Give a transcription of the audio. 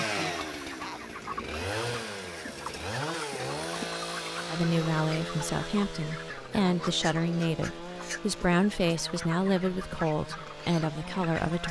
The new valet from Southampton, and the shuddering native, whose brown face was now livid with cold and of the color of a